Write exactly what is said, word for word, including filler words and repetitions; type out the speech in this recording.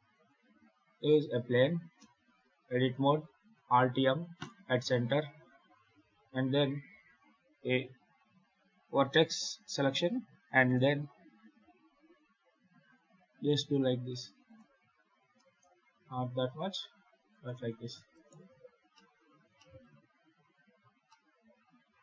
is a plane, edit mode, R T M at center, and then a vertex selection, and then just do like this, not that much, but like this.